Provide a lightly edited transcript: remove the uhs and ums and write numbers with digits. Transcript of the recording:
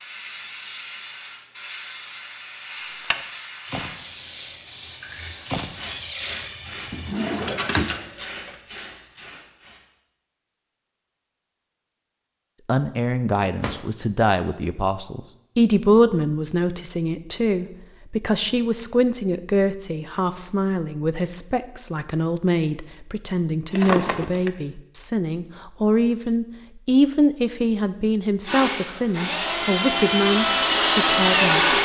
Unerring guidance was to die with the apostles. Edie Boardman was noticing it too, because she was squinting at Gertie, half smiling, with her specs like an old maid, pretending to nurse the baby. Sinning, or even if he had been himself a sinner, a wicked man, she cared not.